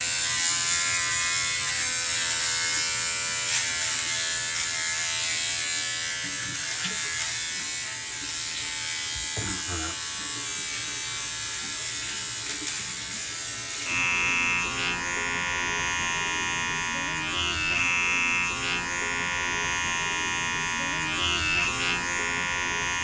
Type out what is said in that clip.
(no speech)